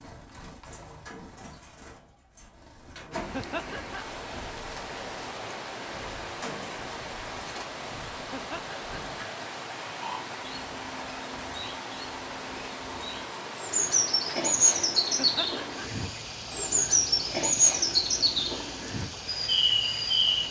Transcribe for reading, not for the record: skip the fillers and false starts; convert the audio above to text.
(no speech)